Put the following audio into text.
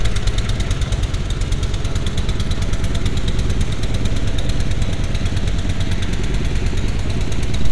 (no speech)